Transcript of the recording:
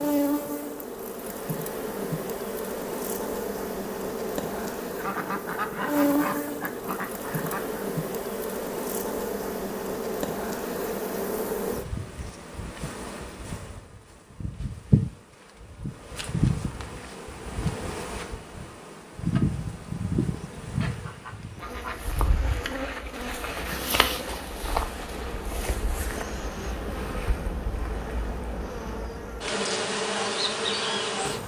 (no speech)